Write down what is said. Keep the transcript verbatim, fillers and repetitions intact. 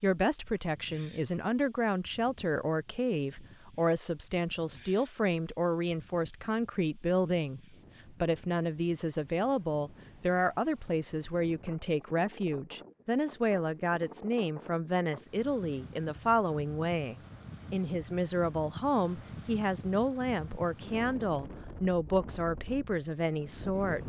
Your best protection is an underground shelter or cave, or a substantial steel-framed or reinforced concrete building. But if none of these is available, there are other places where you can take refuge. Venezuela got its name from Venice, Italy, in the following way. In his miserable home, he has no lamp or candle, no books or papers of any sort.